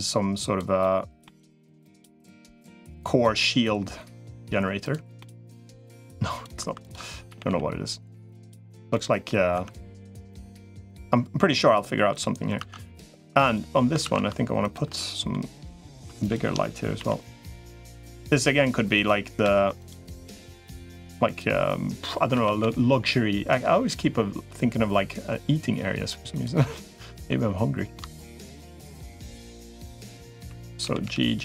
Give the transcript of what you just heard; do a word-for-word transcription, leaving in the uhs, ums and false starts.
some sort of a core shield generator. No, it's not. I don't know what it is. Looks like uh, I'm pretty sure I'll figure out something here. And on this one, I think I want to put some bigger light here as well. This again could be like the, like, um, I don't know, a luxury. I, I always keep of thinking of like uh, eating areas for some reason. Maybe I'm hungry. So G G.